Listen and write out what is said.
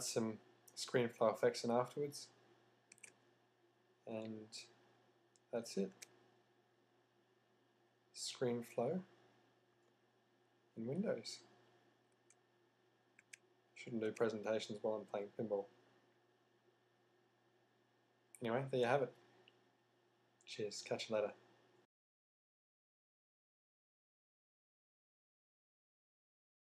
some ScreenFlow effects in afterwards, and that's it. ScreenFlow in Windows. Shouldn't do presentations while I'm playing pinball. Anyway, there you have it. Cheers, catch you later.